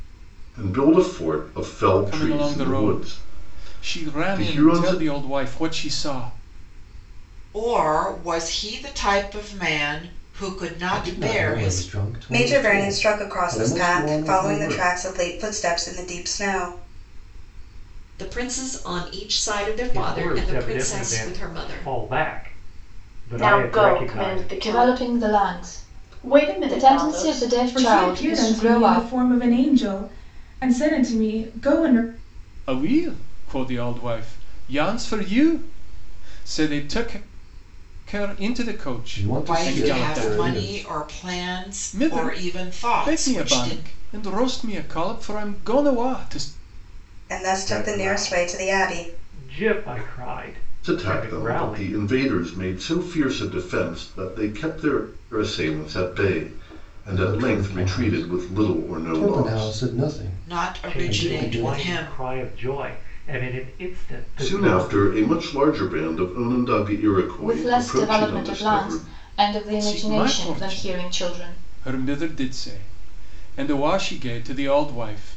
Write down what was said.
and build a fort of felled trees in the woods. She ran in to tell the old wife what she saw. Or was he the type of man who could not bear his... Major Vernon struck across his path, following the tracks of late footsteps in the deep snow. The princes on each side of their father, and the princess with her mother. Fall back. Now go, commanded the king. Developing the lands. Wait a minute, the tendency of the deaf child is to grow up in the form of an angel, and said unto me, go and... Aweel, quoth the old wife, yon's for you. So they took her into the coach. Why did you have money or plans or even thoughts? Bake me a bannock and roast me a collop, for I'm gone awa to... And thus took the nearest way to the abbey. Jip, I cried. To attack them, but the invaders made so fierce a defense that they kept their assailants at bay, and at length retreated with little or no loss. Said nothing. Not originated with him. Cry of joy. And in an instant, soon after, a much larger band of Onondaga Iroquois, with less development of lands and of the imagination than hearing children. Her mother did say, and awa she gaed to the old wife.